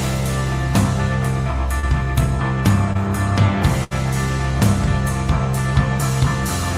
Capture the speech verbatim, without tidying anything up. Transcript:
(no speech)